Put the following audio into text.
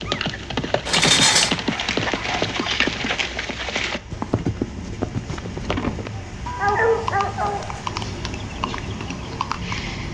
(no speech)